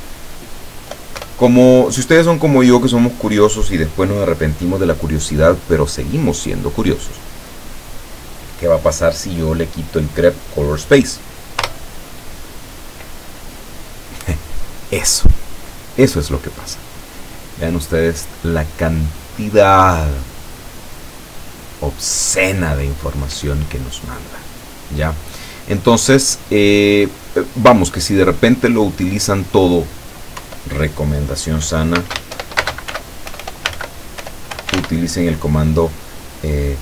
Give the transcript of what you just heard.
Si ustedes son como yo, que somos curiosos y después nos arrepentimos de la curiosidad, pero seguimos siendo curiosos, ¿qué va a pasar si yo le quito el grep color space? Eso es lo que pasa. Vean ustedes la cantidad obscena de información que nos manda, ¿ya? Entonces, vamos, que si de repente lo utilizan todo, recomendación sana, utilicen el comando